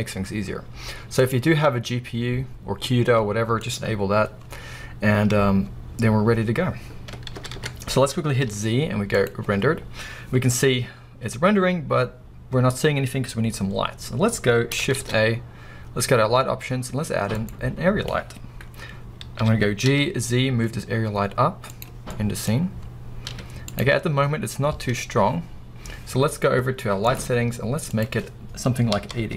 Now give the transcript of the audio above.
makes things easier. So if you do have a GPU or CUDA or whatever, just enable that, and then we're ready to go. So let's quickly hit Z and we go rendered. We can see it's rendering, but we're not seeing anything because we need some lights. So let's go Shift A, let's go to our light options, and let's add in an area light. I'm going to go G, Z, move this area light up in the scene. Okay, at the moment it's not too strong. So let's go over to our light settings and let's make it something like 80.